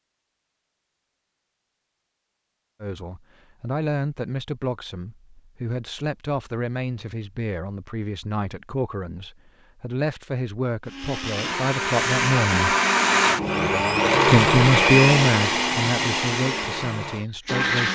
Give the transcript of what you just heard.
and I learned that Mr. Bloxham, who had slept off the remains of his beer on the previous night at Corcoran's, had left for his work at Poplar at 5 o'clock that morning. I think we must be all mad, and that we shall wait for sanity and straightway